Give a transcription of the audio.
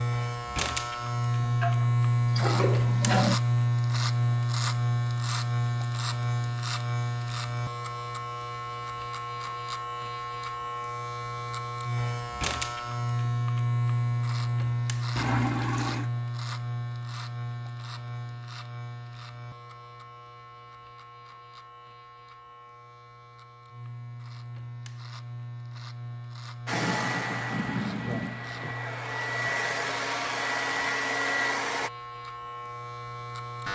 (no speech)